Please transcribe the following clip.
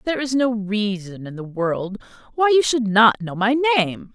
There is no reason in the world why you should not know my name.